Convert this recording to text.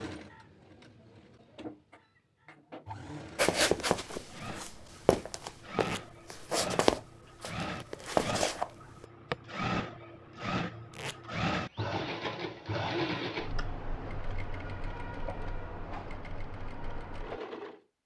(no speech)